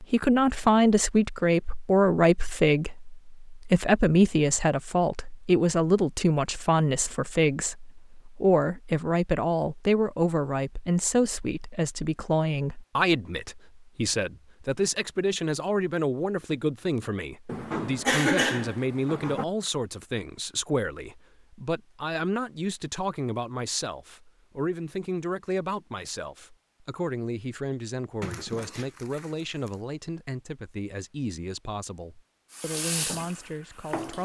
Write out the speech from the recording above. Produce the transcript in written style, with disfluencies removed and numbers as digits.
He could not find a sweet grape or a ripe fig. If Epimetheus had a fault, it was a little too much fondness for figs. Or, if ripe at all, they were overripe and so sweet as to be cloying. "I admit," he said, "that this expedition has already been a wonderfully good thing for me. These conventions have made me look into all sorts of things squarely. But I am not used to talking about myself, or even thinking directly about myself." Accordingly, he framed his inquiry so as to make the revelation of a latent antipathy as easy as possible. Little winged monsters called